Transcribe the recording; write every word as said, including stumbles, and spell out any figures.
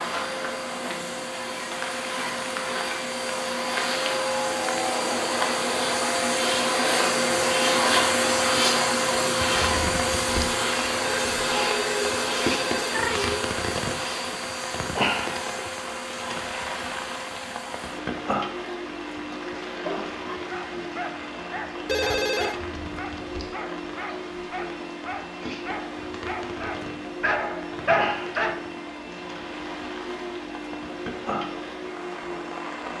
(no speech)